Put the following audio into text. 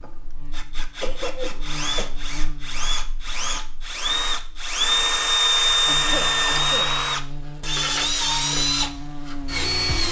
(no speech)